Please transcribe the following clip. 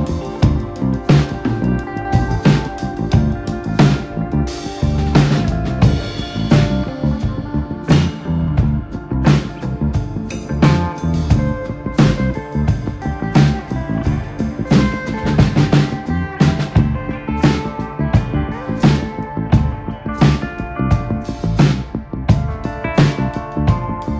(no speech)